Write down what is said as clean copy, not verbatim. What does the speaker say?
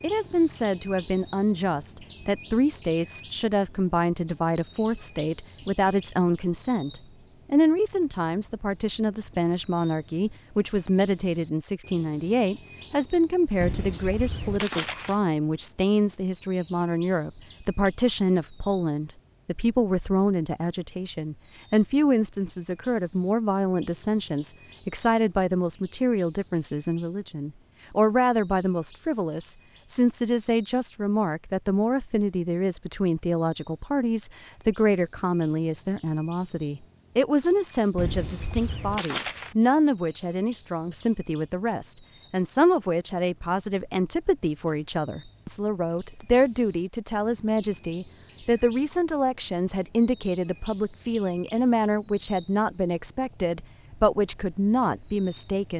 It has been said to have been unjust that 3 states should have combined to divide a 4th state without its own consent. And in recent times, the partition of the Spanish monarchy, which was meditated in 1698, has been compared to the greatest political crime which stains the history of modern Europe, the partition of Poland. The people were thrown into agitation, and few instances occurred of more violent dissensions excited by the most material differences in religion, or rather by the most frivolous, since it is a just remark that the more affinity there is between theological parties, the greater commonly is their animosity. It was an assemblage of distinct bodies, none of which had any strong sympathy with the rest, and some of which had a positive antipathy for each other. Chancellor wrote their duty to tell His Majesty that the recent elections had indicated the public feeling in a manner which had not been expected, but which could not be mistaken.